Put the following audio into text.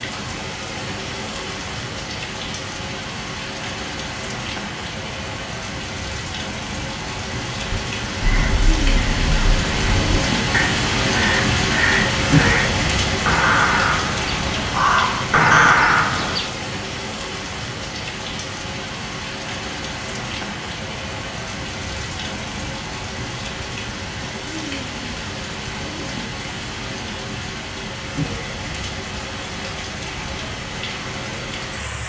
(no speech)